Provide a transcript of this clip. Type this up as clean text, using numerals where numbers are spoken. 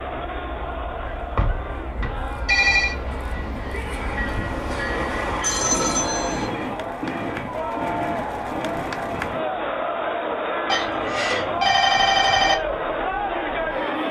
(no speech)